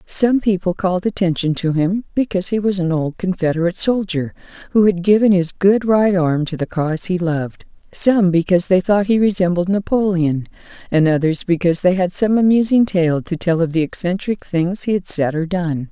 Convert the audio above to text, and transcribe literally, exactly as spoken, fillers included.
Some people called attention to him because he was an old Confederate soldier who had given his good right arm to the cause he loved. Some because they thought he resembled Napoleon, and others because they had some amusing tale to tell of the eccentric things he had said or done.